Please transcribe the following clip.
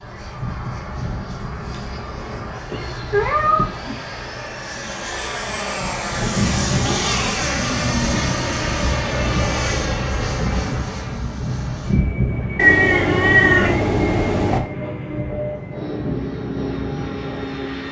(no speech)